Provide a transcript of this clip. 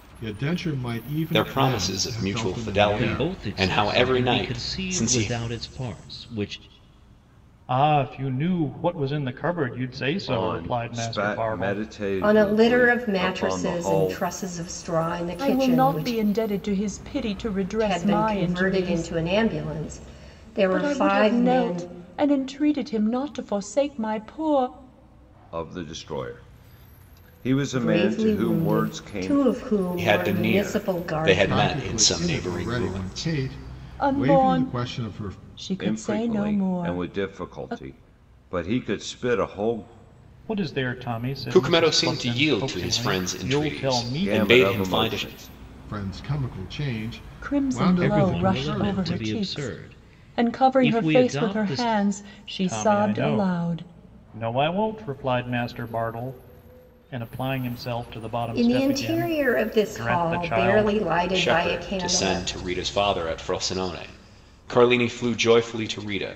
Their promises of mutual fidelity, and how every night, since he without its parts, which... if you knew what was in the cupboard, you'd say so, replied Master Barbel. On a litter of mattresses and trusses of straw in the kitchen, I will not be indebted to his pity to redress my injuries. Had been converted into an ambulance. There were 5 men, and entreated him not to forsake my poor... Of the destroyer. He was a man to whom words came... 2 of whom he had been near. They had met in some neighboring ruins. Unborn. She could say no more. And with difficulty. But he could spit a whole... What is there, Tommy? Cucumetto seemed to yield to his friend's entreaties, and bade him find it. Friend's chemical change... Crimson glow rushed over her cheeks, and covering her face with her hands, she sobbed aloud. No, I won't, replied Master Bartle, and applying himself to the bottom step again. In the interior of this hall, barely lighted by a candle, to send to Rita's father at Frosinone. Carlini flew joyfully to Rita,